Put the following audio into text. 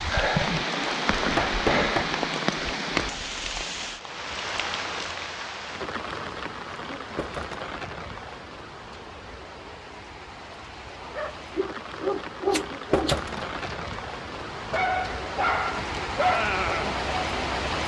(no speech)